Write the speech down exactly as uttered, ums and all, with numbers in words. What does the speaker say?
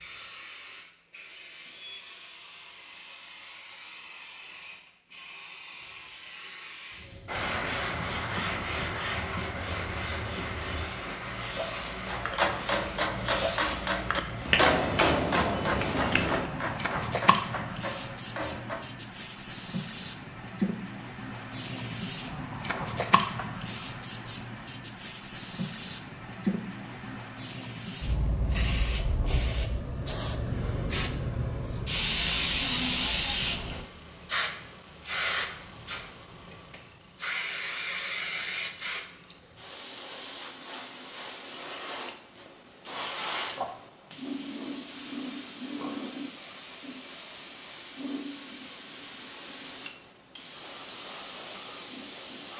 (no speech)